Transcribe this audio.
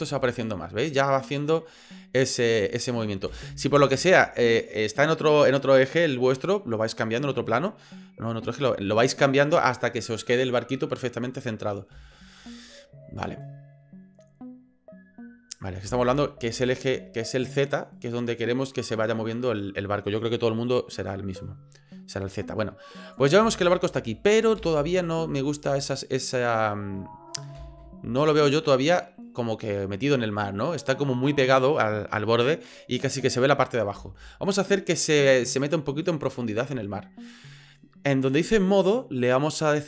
esto se va apareciendo más, ¿veis? Ya va haciendo ese movimiento. Si por lo que sea está en otro eje el vuestro, lo vais cambiando en otro plano. No, en otro eje lo vais cambiando hasta que se os quede el barquito perfectamente centrado. Vale. Vale, aquí estamos hablando que es el eje, que es el Z, que es donde queremos que se vaya moviendo el barco. Yo creo que todo el mundo será el mismo. Será el Z. Bueno, pues ya vemos que el barco está aquí, pero todavía no me gusta no lo veo yo todavía como que metido en el mar, ¿no? Está como muy pegado al borde y casi que se ve la parte de abajo. Vamos a hacer que se meta un poquito en profundidad en el mar. En donde dice modo, le vamos a